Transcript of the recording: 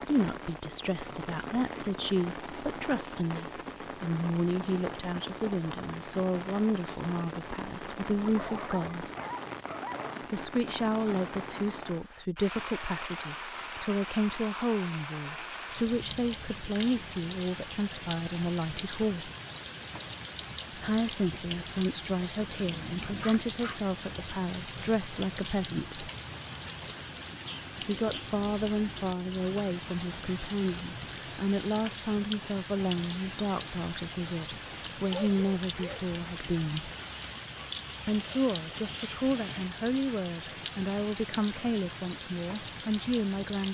"Do not be distressed about that," said she, "but trust in me." In the morning he looked out of the window and saw a wonderful marble palace with a roof of gold. The screech owl led the two storks through difficult passages till they came to a hole in the wall, through which they could plainly see all that transpired in the lighted hall. Hyacinthia at once dried her tears and presented herself at the palace dressed like a peasant. He got farther and farther away from his companions, and at last found himself alone in a dark part of the wood, where he never before had been. "And swore just to call that unholy word, and I will become Caliph once more, and you my grand